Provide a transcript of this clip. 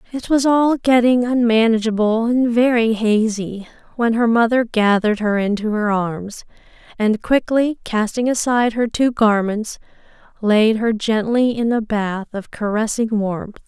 It was all getting unmanageable and very hazy when her mother gathered her into her arms, and quickly casting aside her 2 garments, laid her gently in a bath of caressing warmth.